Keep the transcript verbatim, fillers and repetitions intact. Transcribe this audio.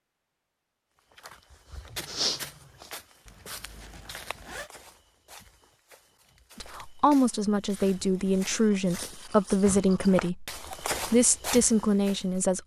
Almost as much as they do the intrusion of the visiting committee. This disinclination is as